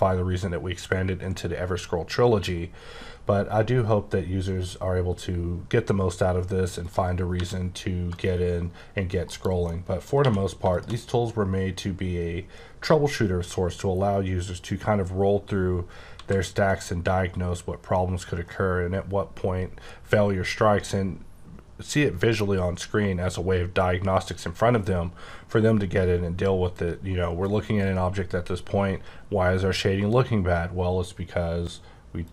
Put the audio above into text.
by the reason that we expanded into the Everscroll trilogy. But I do hope that users are able to get the most out of this and find a reason to get in and get scrolling. But for the most part, these tools were made to be a troubleshooter source to allow users to kind of roll through their stacks and diagnose what problems could occur and at what point failure strikes, and see it visually on screen as a way of diagnostics in front of them for them to get in and deal with it. You know, we're looking at an object at this point. Why is our shading looking bad? Well, it's because we